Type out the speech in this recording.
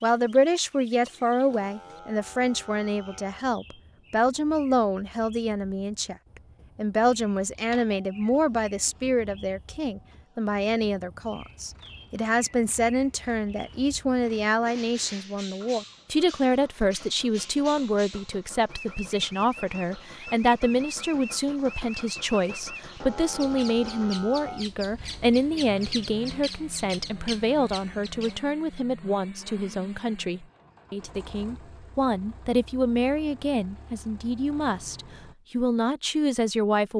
While the British were yet far away and the French were unable to help, Belgium alone held the enemy in check, and Belgium was animated more by the spirit of their king than by any other cause. It has been said in turn that each one of the Allied nations won the war. She declared at first that she was too unworthy to accept the position offered her, and that the minister would soon repent his choice, but this only made him the more eager, and in the end he gained her consent and prevailed on her to return with him at once to his own country. To the king, 1. That if you will marry again, as indeed you must, you will not choose as your wife a